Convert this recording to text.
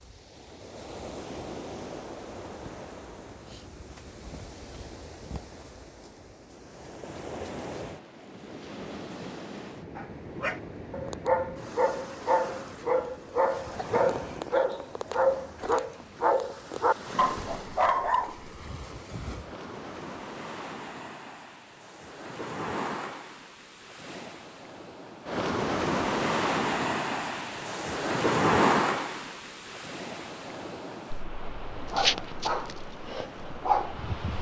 (no speech)